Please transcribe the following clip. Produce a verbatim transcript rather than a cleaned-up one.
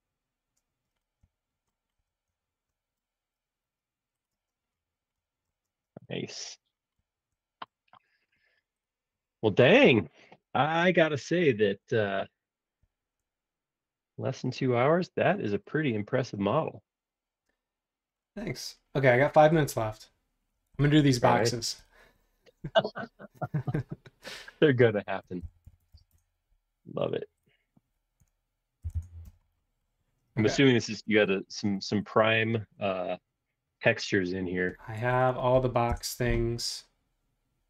Nice. Well, dang, I gotta say that uh, less than two hours, that is a pretty impressive model. Thanks. Okay, I got five minutes left. I'm gonna do these boxes. Right. They're gonna happen. Love it. I'm okay. assuming this is, you got a, some some prime uh, textures in here. I have all the box things.